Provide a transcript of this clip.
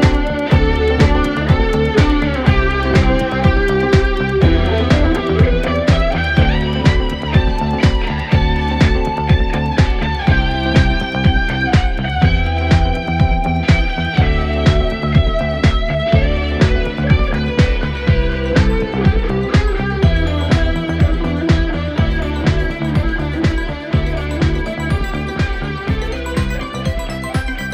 (no speech)